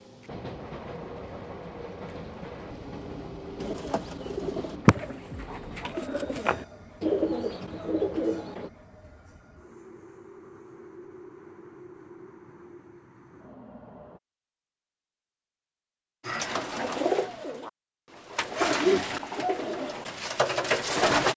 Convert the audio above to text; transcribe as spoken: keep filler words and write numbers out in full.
(no speech)